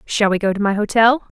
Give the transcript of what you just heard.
Shall we go to my hotel?